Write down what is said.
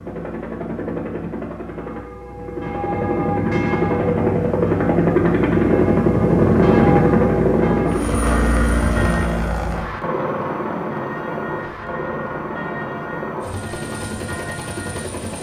(no speech)